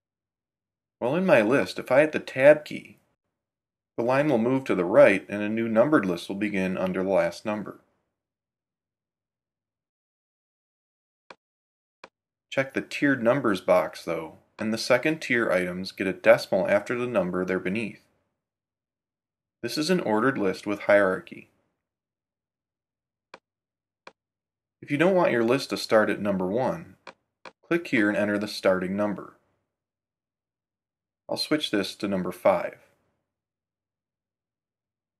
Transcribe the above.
Well, in my list, if I hit the Tab key, the line will move to the right and a new numbered list will begin under the last number. Check the tiered numbers box though, and the second tier items get a decimal after the number they're beneath. This is an ordered list with hierarchy. If you don't want your list to start at number 1, click here and enter the starting number. I'll switch this to number 5.